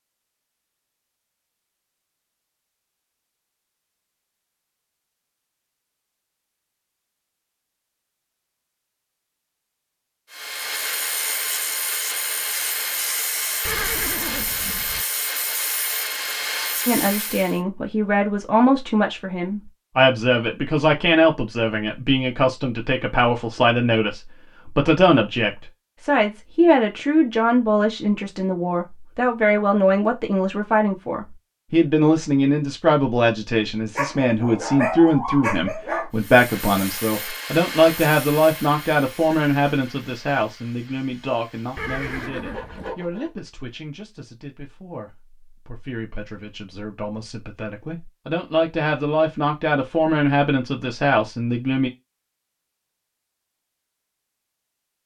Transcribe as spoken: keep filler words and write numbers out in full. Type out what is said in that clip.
And understanding what he read was almost too much for him. I observe it because I can't help observing it, being accustomed to take a powerful sight of notice. But I don't object. Besides, he had a true John Bullish interest in the war, without very well knowing what the English were fighting for. He had been listening in indescribable agitation as this man who had seen through and through him went back upon him still. I don't like to have the life knocked out of former inhabitants of this house in the gloomy dark and not know who did it. Your lip is twitching just as it did before, Porfiri Petrovich observed almost sympathetically. I don't like to have the life knocked out of former inhabitants of this house in the gloomy...